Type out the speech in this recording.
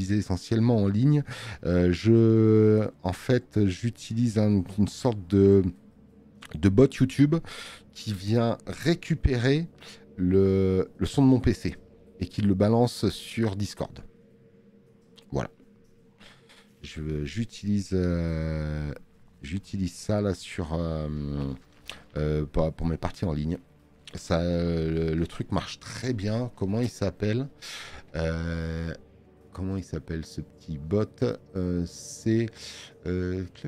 essentiellement en ligne. J'utilise une sorte de bot YouTube qui vient récupérer le son de mon PC et qui le balance sur Discord. Voilà. J'utilise ça là pour mes parties en ligne. Ça, le truc marche très bien. Comment il s'appelle ce petit bot? C'est